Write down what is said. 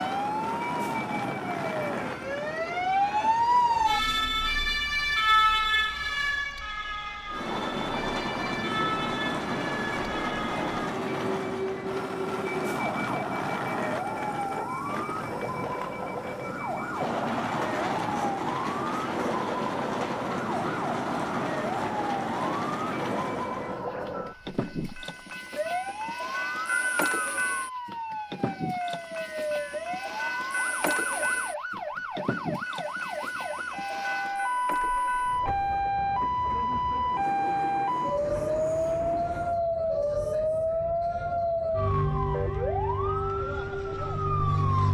(no speech)